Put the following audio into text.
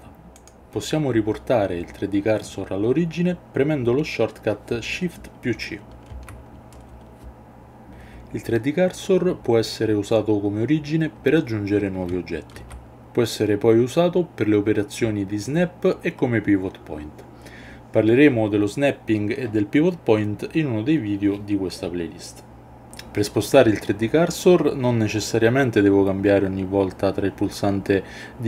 Possiamo riportare il 3D cursor all'origine premendo lo shortcut Shift+C. Il 3D cursor può essere usato come origine per aggiungere nuovi oggetti. Può essere poi usato per le operazioni di snap e come pivot point. Parleremo dello snapping e del pivot point in uno dei video di questa playlist. Per spostare il 3D cursor non necessariamente devo cambiare ogni volta tra il pulsante di